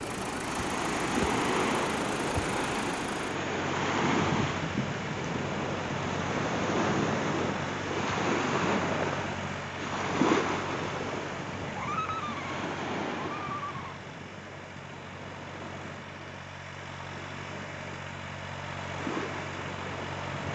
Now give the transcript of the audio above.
(no speech)